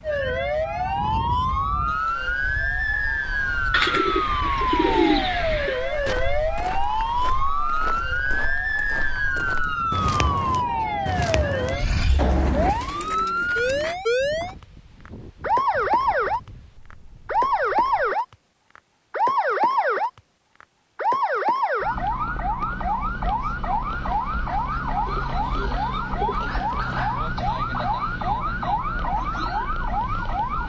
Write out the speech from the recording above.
(no speech)